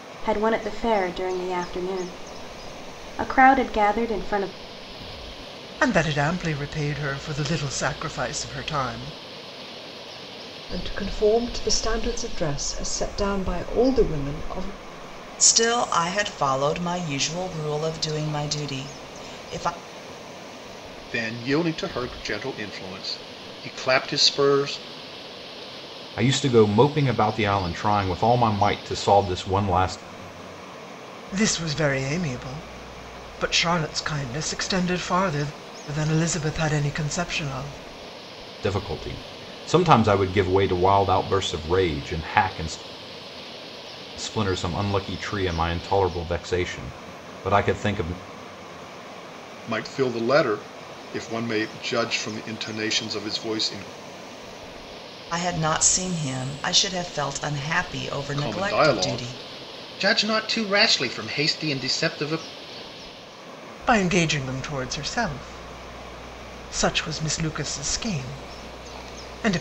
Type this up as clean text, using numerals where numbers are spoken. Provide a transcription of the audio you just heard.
had won at the fair during the afternoon. A crowd had gathered in front of, and that it amply repaid her for the little sacrifice of her time. And to conform to the standards of dress as set down by all the women of... Still, I had followed my usual rule of doing my duty. Then, yielding to her gentle influence, he clapped his spurs. I used to go moping about the island trying with all my might to solve this one last... This was very amiable, but Charlotte's kindness extended farther than Elizabeth had any conception of. Difficulty. Sometimes I would give way to wild outbursts of rage and hack and splinter some unlucky tree in my intolerable vexation, but I could think of... Might fill the letter, if one may judge from the intonations of his voice. I had not seen him, I should have felt unhappy over neglect of duty. Judge not too rashly from hasty and deceptive... By engaging them towards herself. Such was Miss Lucas's scheme. And